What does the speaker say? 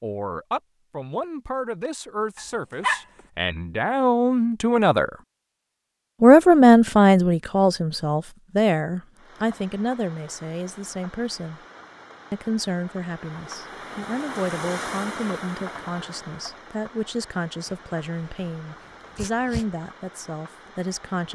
or up from one part of this Earth's surface and down to another. Wherever a man finds what he calls himself, there, I think another may say, is the same person. A concern for happiness, an unavoidable concomitant of consciousness, that which is conscious of pleasure and pain, desiring that self that is conscious